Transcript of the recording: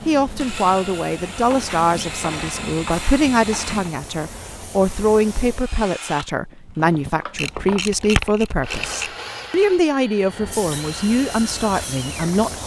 He often whiled away the dullest hours of Sunday school by putting out his tongue at her or throwing paper pellets at her, manufactured previously for the purpose. To him the idea of reform was new and startling and not